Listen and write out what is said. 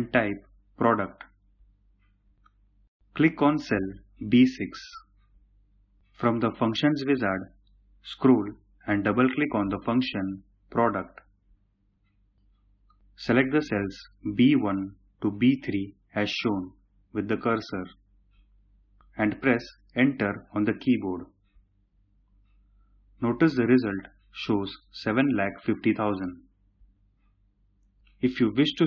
type Product. Click on cell B6. From the Functions wizard, scroll and double-click on the function Product. Select the cells B1 to B3 as shown with the cursor and press Enter on the keyboard. Notice the result shows 7,50,000. If you wish to